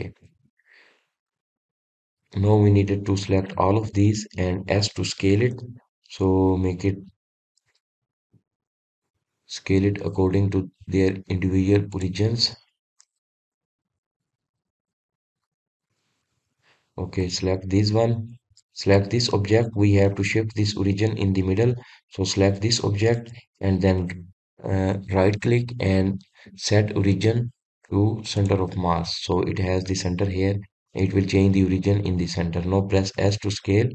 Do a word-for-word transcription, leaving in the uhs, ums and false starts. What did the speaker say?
Okay. Now we needed to select all of these and S to scale it. So make it scale it according to their individual regions. Okay, select this one. Select this object. We have to shift this origin in the middle. So select this object and then uh, right click and set origin to center of mass. So it has the center here. It will change the origin in the center. Now press S to scale